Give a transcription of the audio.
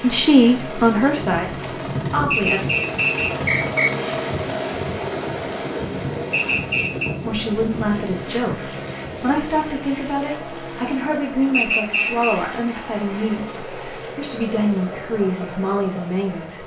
And she, on her side, oddly, or she wouldn't laugh at his jokes. When I stop to think about it, I can hardly bring myself to swallow our unexciting meal. There's to be dining curries and tamales and mangoes.